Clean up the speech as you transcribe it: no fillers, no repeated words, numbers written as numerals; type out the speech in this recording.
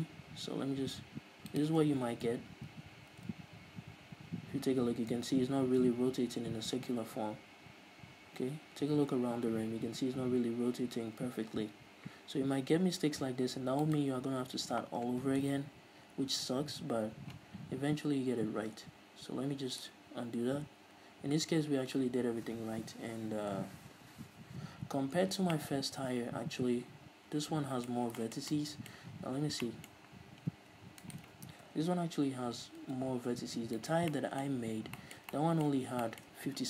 So let me just, this is what you might get. If you take a look, you can see it's not really rotating in a circular form. Okay, take a look around the rim, you can see it's not really rotating perfectly. So you might get mistakes like this, and that will mean you are going to have to start all over again, which sucks, but eventually you get it right. So let me just undo that. In this case, we actually did everything right, and compared to my first tire, actually this one has more vertices. Now let me see. This one actually has more vertices. The tire that I made, that one only had 50